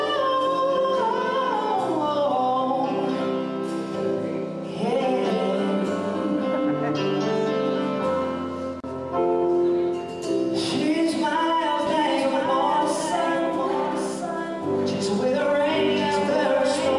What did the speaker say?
(no speech)